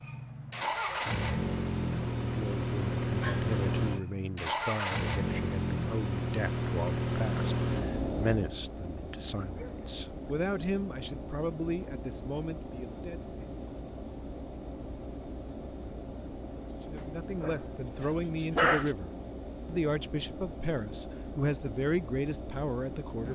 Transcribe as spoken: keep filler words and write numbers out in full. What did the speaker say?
Hitherto remained as quiet as if she had been wholly deaf to all the past, menaced them into silence. Without him, I should probably, at this moment, be a dead fish. Should have nothing less than throwing me into the river. The Archbishop of Paris, who has the very greatest power at the court of